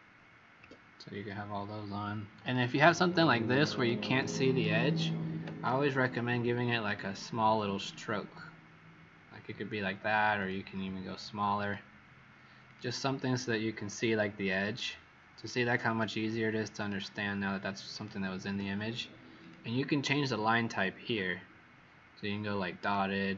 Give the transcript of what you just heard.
So you can have all those on. And if you have something like this where you can't see the edge, I always recommend giving it like a small little stroke. Like it could be like that, or you can even go smaller. Just something so that you can see like the edge. To see like how much easier it is to understand now that that's something that was in the image. And you can change the line type here. So you can go like dotted,